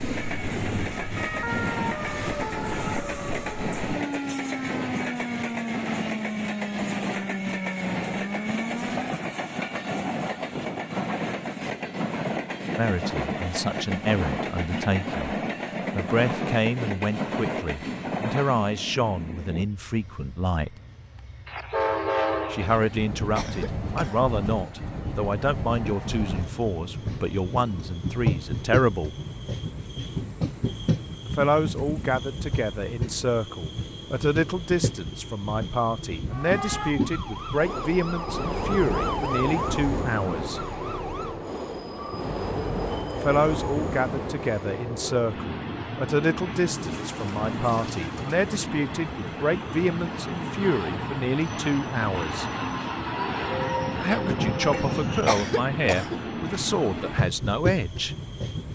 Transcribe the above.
In such an errant undertaking. Her breath came and went quickly, and her eyes shone with an infrequent light. She hurriedly interrupted. "I'd rather not, though I don't mind your 2s and 4s, but your 1s and 3s are terrible." The fellows all gathered together in circle, at a little distance from my party, and there disputed with great vehemence and fury for nearly 2 hours. Fellows all gathered together in circle, at a little distance from my party, and there disputed with great vehemence and fury for nearly 2 hours. "How could you chop off a curl of my hair with a sword that has no edge?"